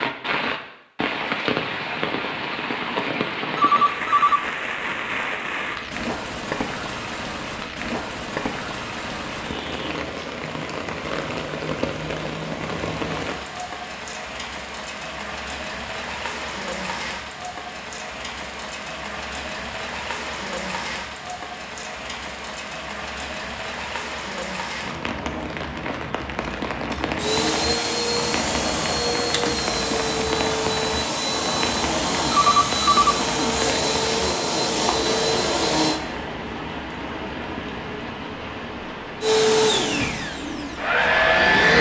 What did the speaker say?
(no speech)